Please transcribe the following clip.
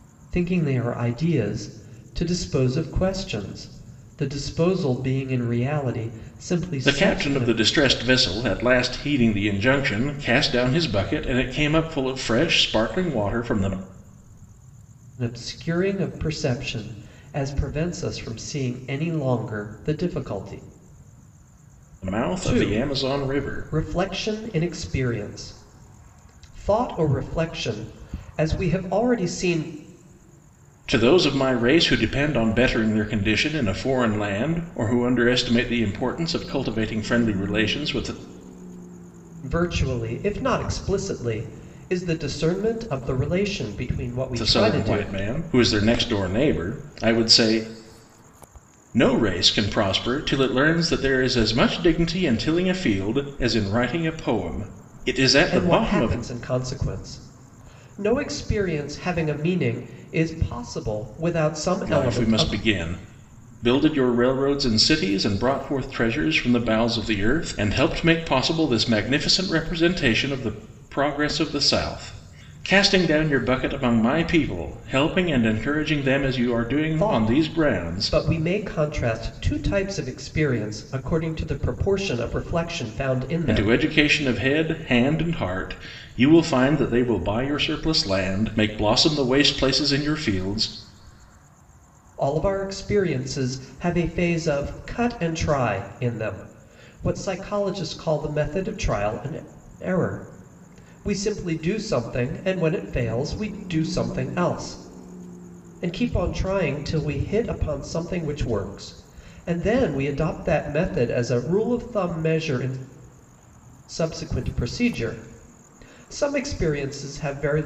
thinking they are ideas, to dispose of questions, the disposal being in reality simply... The captain of the distressed vessel, at last heeding the injunction, cast down his bucket, and it came up full of fresh, sparkling water from the... An obscuring of perception, as prevents us from seeing any longer the difficulty. The mouth of the Amazon River. Reflection in experience. Thought or reflection, as we have already seen... To those of my race who depend on bettering their condition in a foreign land, or who underestimate the importance of cultivating friendly relations with the... Virtually, if not explicitly, is the discernment of the relation between what we try to do... The southern white man, who is their next-door neighbor, I would say... No race can prosper till it learns that there is as much dignity in tilling a field as in writing a poem. It is at the bottom of... And what happens in consequence? No experience having a meaning is possible without some element of... We must begin. Builded your railroads and cities and brought forth treasures from the bowels of the earth, and helped make possible this magnificent representation of the progress of the South. Casting down your bucket among my people, helping and encouraging them as you are doing on these grounds. But we may contrast two types of experience according to the proportion of reflection found in them. And to education of head, hand, and heart, you will find that they will buy your surplus land, make blossom the waste places in your fields. All of our experiences have a phase of cut and try in them, what psychologists call the method of trial and error. We simply do something, and when it fails, we do something else, and keep on trying till we hit upon something which works, and then we adopt that method as a rule of thumb measure in subsequent procedure. Some experiences have very